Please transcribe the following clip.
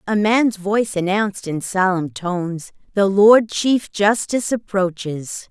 A man's voice announced in solemn tones, "The Lord Chief Justice approaches."